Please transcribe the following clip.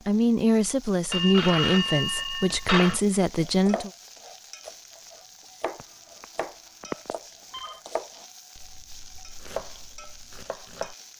erysipelas of newborn infants, which commences at the genital.